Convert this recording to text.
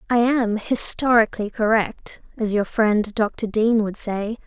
I am historically correct, as your friend Dr. Dean would say.